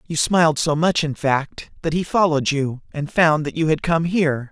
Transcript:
You smiled so much, in fact, that he followed you and found that you had come here.